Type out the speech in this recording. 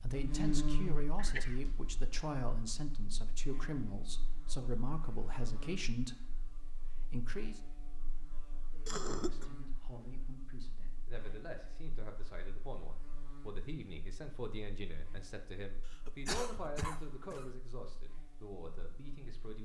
and the intense curiosity which the trial and sentence of 2 criminals so remarkable has occasioned increased to an extent wholly unprecedented. Nevertheless, he seemed to have decided upon one. For that evening, he sent for the engineer and said to him, "Feed all the fires until the coal is exhausted. The water, beating is pretty